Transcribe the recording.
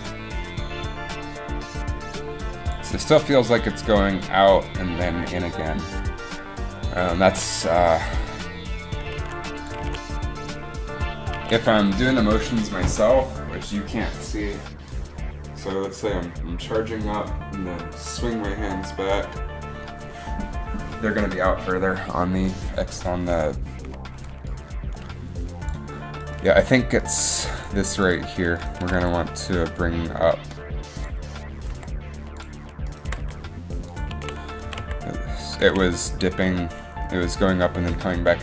So it still feels like it's going out and then in again. That's if I'm doing the motions myself, which you can't see. So let's say I'm charging up and then swing my hands back. They're going to be out further on the yeah, I think it's this right here. We're going to want to bring up. It was dipping, it was going up and then coming back